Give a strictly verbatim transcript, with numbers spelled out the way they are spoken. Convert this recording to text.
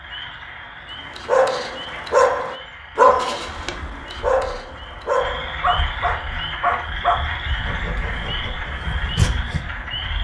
(no speech)